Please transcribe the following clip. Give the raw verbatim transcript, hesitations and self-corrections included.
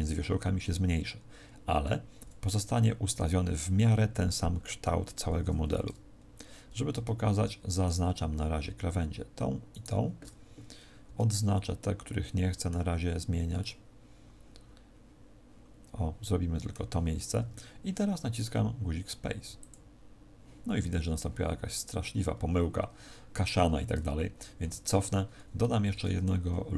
między wierzchołkami się zmniejsza, ale pozostanie ustawiony w miarę ten sam kształt całego modelu. Żeby to pokazać, zaznaczam na razie krawędzie tą i tą. Odznaczę te, których nie chcę na razie zmieniać. O, zrobimy tylko to miejsce. I teraz naciskam guzik Space. No i widać, że nastąpiła jakaś straszliwa pomyłka, kaszana i tak dalej, więc cofnę, dodam jeszcze jednego